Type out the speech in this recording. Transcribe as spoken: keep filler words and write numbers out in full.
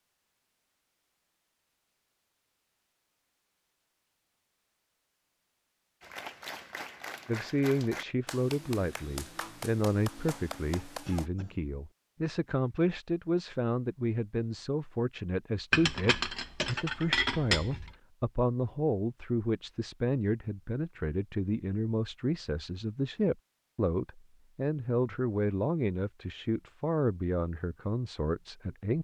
of seeing that she floated lightly and on a perfectly even keel. This accomplished, it was found that we had been so fortunate as to hit, at the first trial, upon the hole through which the Spaniard had penetrated to the innermost recesses of the ship, float, and held her way long enough to shoot far beyond her consorts at anchor.